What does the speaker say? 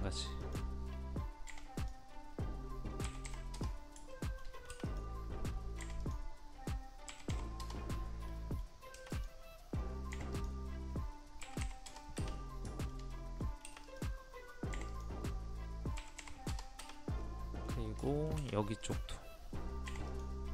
같이. 그리고 여기 쪽도